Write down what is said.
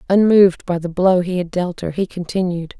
Unmoved by the blow he had dealt her, he continued,